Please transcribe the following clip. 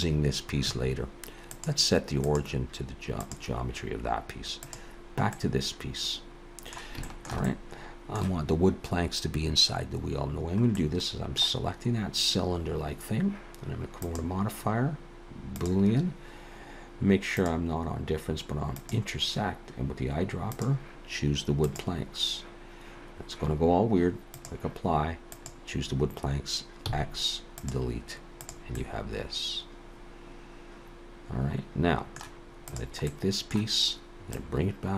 using this piece later. Let's set the origin to the geometry of that piece. Back to this piece. All right. I want the wood planks to be inside the wheel. And the way I'm going to do this is I'm selecting that cylinder-like thing, and I'm going to come over to modifier, Boolean, make sure I'm not on difference but on intersect, and with the eyedropper, choose the wood planks. It's going to go all weird. Click apply, choose the wood planks, X, delete, and you have this. All right, now I'm going to take this piece, I'm going to bring it back.